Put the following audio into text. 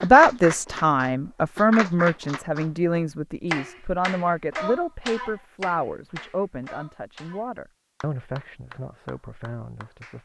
About this time, a firm of merchants having dealings with the East put on the market little paper flowers which opened on touching water. My own affection is not so profound as to